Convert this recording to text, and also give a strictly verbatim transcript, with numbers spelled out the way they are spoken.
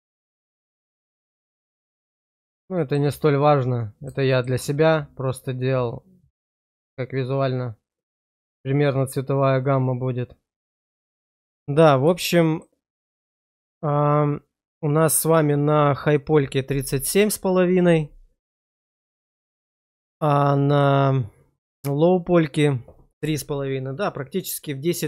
Ну, это не столь важно. Это я для себя просто делал, как визуально. Примерно цветовая гамма будет. Да, в общем, э, у нас с вами на хайпольке тридцать семь с половиной. А на лоупольке три с половиной. Да, практически в десять